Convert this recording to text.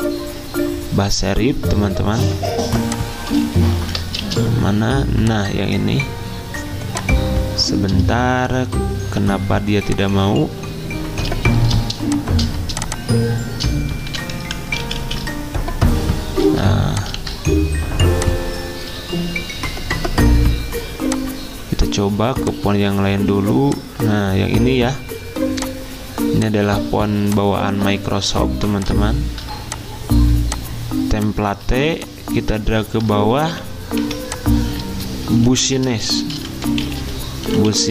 Bas serif teman-teman. Mana? Nah, yang ini. Sebentar, kenapa dia tidak mau? Nah, kita coba ke font yang lain dulu. Nah, yang ini ya. Ini adalah font bawaan Microsoft, teman-teman. Template kita drag ke bawah. Business